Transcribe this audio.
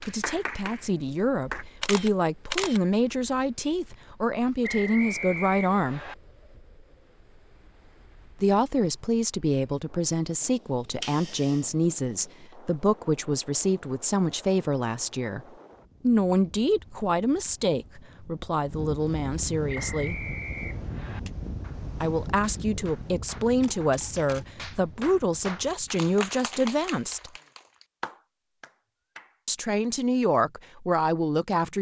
But to take Patsy to Europe would be like pulling the Major's eye teeth or amputating his good right arm. The author is pleased to be able to present a sequel to Aunt Jane's Nieces, the book which was received with so much favor last year. "No, indeed, quite a mistake," replied the little man seriously. "I will ask you to explain to us, sir, the brutal suggestion you have just advanced." "Train to New York, where I will look after